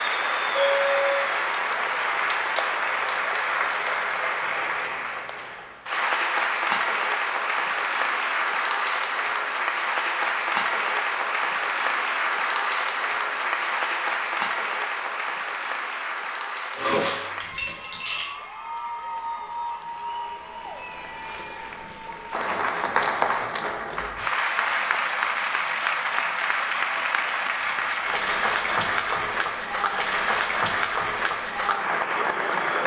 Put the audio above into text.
(no speech)